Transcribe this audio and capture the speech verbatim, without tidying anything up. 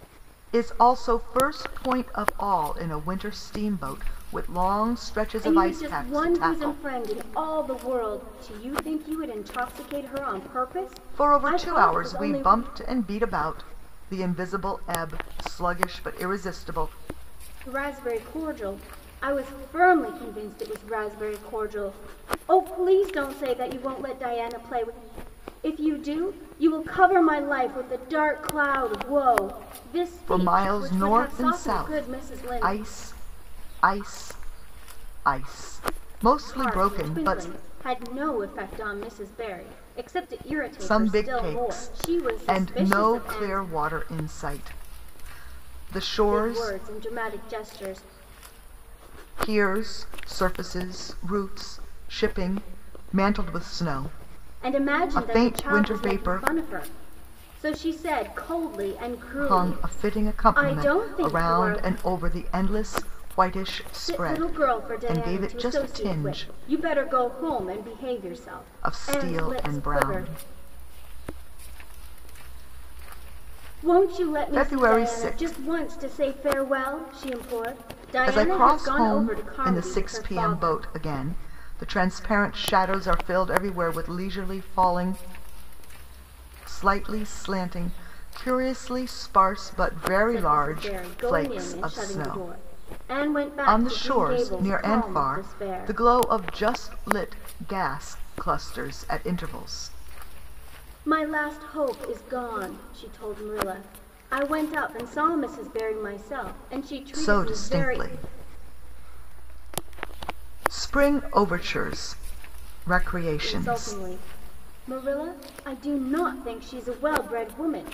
is also first point of all in a winter steamboat with long stretches of ice packs to tackle. And you're just one bosom friend in all the world. Do you think you would intoxicate her on purpose? For over two hours we bumped and beat about, the invisible ebb, sluggish but irresistible. Raspberry cordial. I was firmly convinced it was raspberry cordial. Oh, please don't say that you won't let Diana play with me. If you do, you will cover my life with a dark cloud of woe. This for miles north and south, ice, ice, ice. Mostly Harsh broken, but had no effect on Missus Barry, except to irritate some her big still cakes, more. She was and no clear Anne. Water in sight. The shores, big words and dramatic gestures. Piers, surfaces, roofs, shipping, mantled with snow. And imagine a that faint the child winter was vapor fun of her. So she said coldly and cruelly, hung a fitting accompaniment around and over the endless whitish spread, girl for and gave it just a tinge with. You better go home and behave yourself. Of steel and brown. Quivered. Won't you let me February see Diana just once to say farewell? She implored. Diana As I cross home in the six p m boat again, the transparent shadows are filled everywhere with leisurely falling, slightly slanting, curiously sparse but very large flakes of snow. On the shores, near and far, the glow of just lit gas clusters at intervals. My last hope is gone, she told Marilla. I went up and saw Missus Barry myself, and she treated so me distinctly. Very... Spring overtures, recreations. Insultingly. Marilla, I do not think she's a well-bred woman.